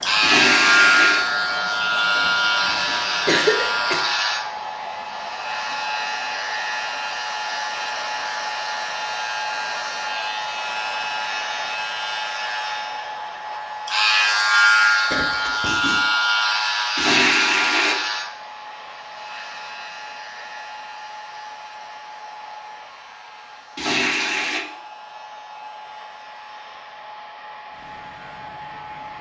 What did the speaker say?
(no speech)